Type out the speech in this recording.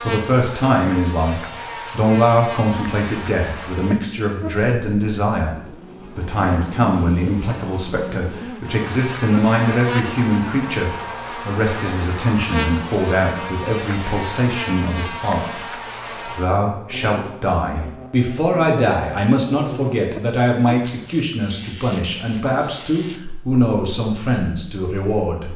For the first time in his life, Danglars contemplated death with a mixture of dread and desire. The time had come when the implacable spectre which exists in the mind of every human creature arrested his attention and called out with every pulsation of his heart, "Thou shalt die." Before I die, I must not forget that I have my executioners to punish, and perhaps too, who knows, some friends to reward.